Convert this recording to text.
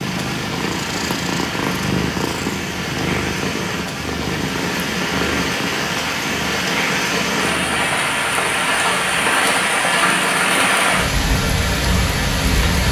(no speech)